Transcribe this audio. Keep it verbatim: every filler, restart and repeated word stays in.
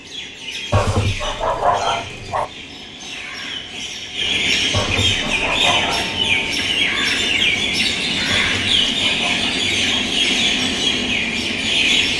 (no speech)